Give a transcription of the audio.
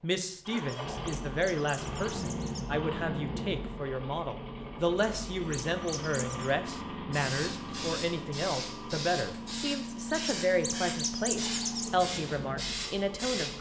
Miss Stevens is the very last person I would have you take for your model. The less you resemble her in dress, manners, or anything else, the better. Seems such a very pleasant place, Elsie remarked in a tone of